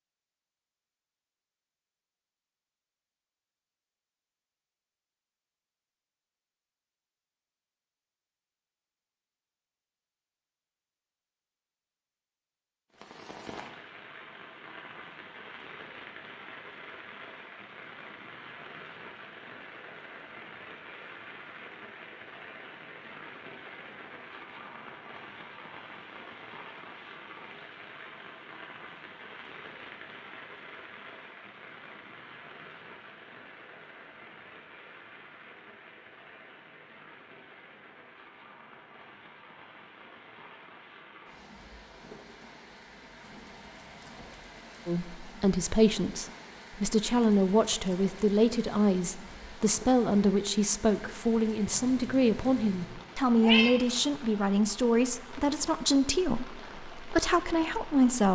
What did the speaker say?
And his patience. Mr. Challoner watched her with dilated eyes, the spell under which she spoke falling in some degree upon him. Tell me young ladies shouldn't be writing stories, that it's not genteel. But how can I help myself?